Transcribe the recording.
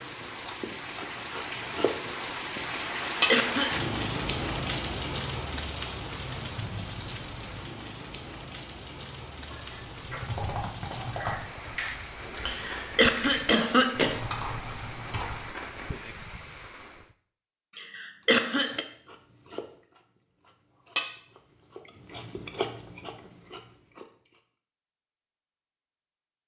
(no speech)